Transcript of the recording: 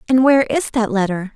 And where is that letter?